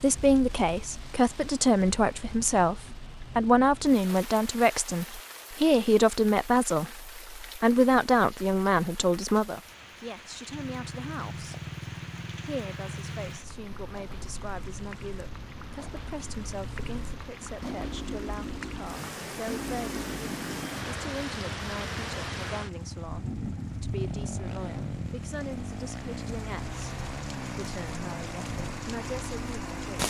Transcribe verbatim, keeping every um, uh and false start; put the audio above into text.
This being the case, Cuthbert determined to act for himself, and one afternoon went down to Rexton. Here he had often met Basil, and without doubt the young man had told his mother. Yes, she turned me out of the house. Here Basil's face assumed what may be described as an ugly look. Cuthbert pressed himself against the quickset hedge to allow him to pass. Very afraid of the room. It was too intimate for Mary Peter from a gambling salon to be a decent lawyer. Because I know he's a dissipated young ass, returned Mary roughly, and I dare say you know too.